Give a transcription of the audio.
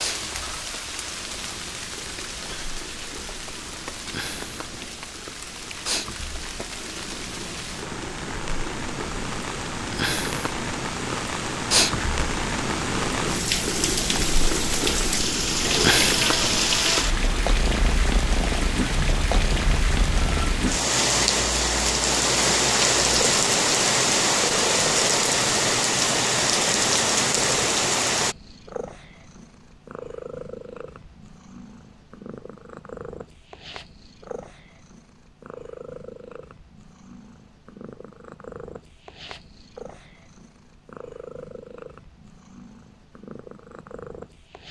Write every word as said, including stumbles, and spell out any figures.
(no speech)